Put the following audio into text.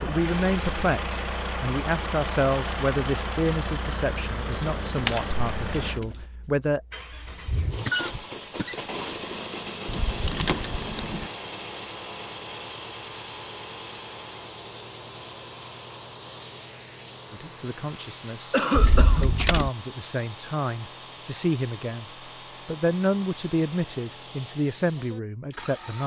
We remain perplexed, and we ask ourselves whether this clearness of perception is not somewhat artificial, whether to the consciousness, though charmed at the same time to see him again, but then none were to be admitted into the assembly room except the